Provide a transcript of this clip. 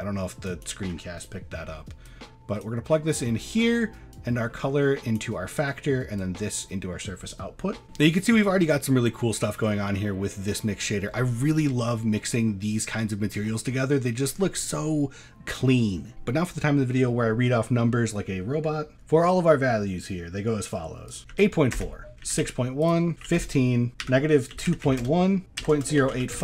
I don't know if the screencast picked that up, but we're going to plug this in here and our color into our factor, and then this into our surface output. Now you can see we've already got some really cool stuff going on here with this mix shader. I really love mixing these kinds of materials together. They just look so clean. But now for the time of the video where I read off numbers like a robot. For all of our values here, they go as follows: 8.4, 6.1, 15, -2.1, 0.085,